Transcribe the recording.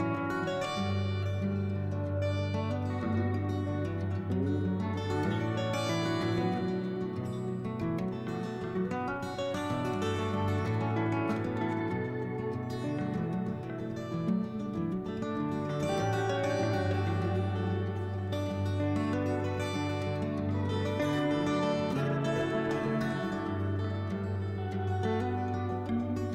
(no speech)